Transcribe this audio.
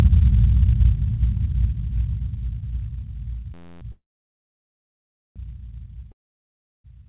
(no speech)